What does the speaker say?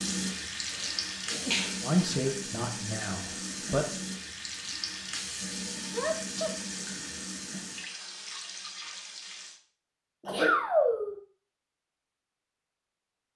I'd say not now, but...